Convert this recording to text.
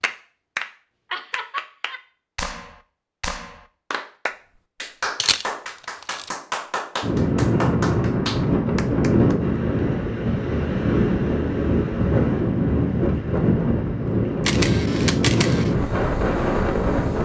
(no speech)